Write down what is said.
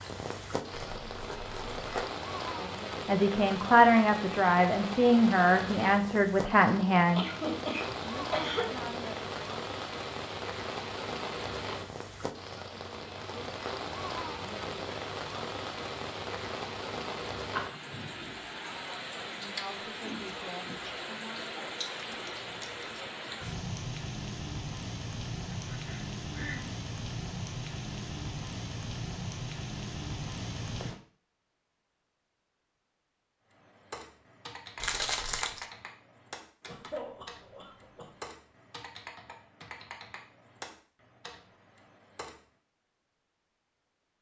As he came clattering up the drive, and seeing her, he answered with hat in hand,